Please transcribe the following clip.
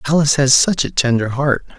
Alice has such a tender heart.